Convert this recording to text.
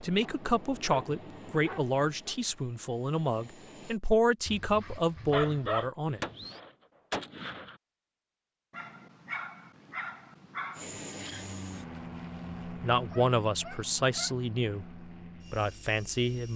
To make a cup of chocolate, grate a large teaspoonful in a mug and pour a teacup of boiling water on it. Not one of us precisely knew, but I fancy it